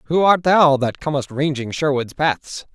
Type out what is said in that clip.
Who art thou that comest ranging Sherwood's paths?